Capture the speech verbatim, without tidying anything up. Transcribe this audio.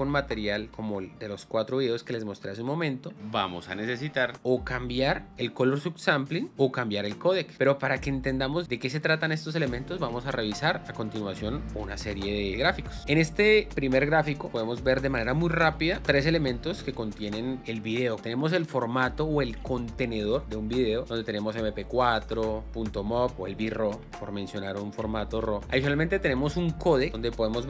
con material como el de los cuatro videos que les mostré hace un momento, vamos a necesitar o cambiar el color subsampling o cambiar el codec. Pero para que entendamos de qué se tratan estos elementos, vamos a revisar a continuación una serie de gráficos. En este primer gráfico podemos ver de manera muy rápida tres elementos que contienen el video. Tenemos el formato o el contenedor de un video, donde tenemos eme pe cuatro, .mov o el B-RAW, por mencionar un formato RAW. Adicionalmente tenemos un codec donde podemos